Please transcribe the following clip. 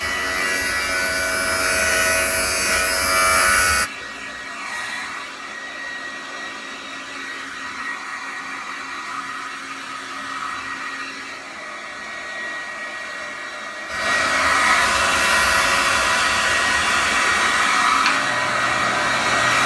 (no speech)